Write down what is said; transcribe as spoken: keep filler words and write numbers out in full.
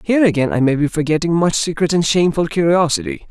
Here again, I may be forgetting much secret and shameful curiosity.